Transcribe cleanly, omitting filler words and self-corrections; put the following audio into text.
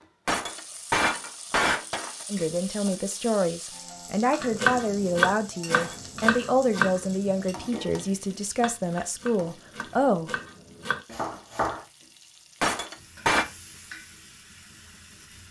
Then tell me the stories. And I heard Father read aloud to you, and the older girls and the younger teachers used to discuss them at school. Oh.